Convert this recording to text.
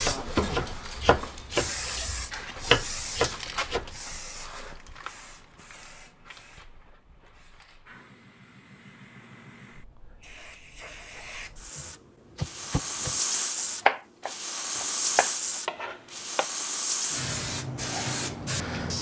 (no speech)